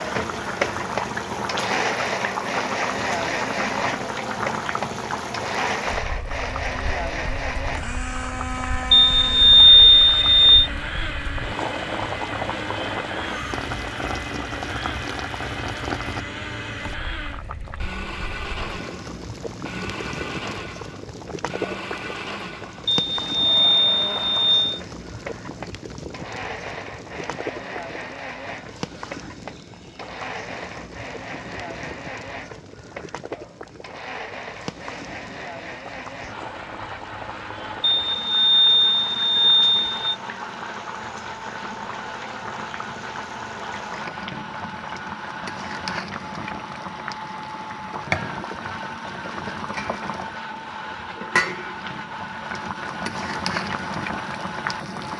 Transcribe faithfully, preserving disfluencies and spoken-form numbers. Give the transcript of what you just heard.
(no speech)